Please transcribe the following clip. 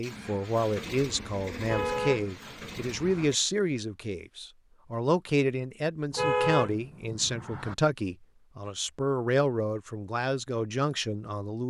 For while it is called Mammoth Cave, it is really a series of caves, are located in Edmonson County in central Kentucky on a spur railroad from Glasgow Junction on the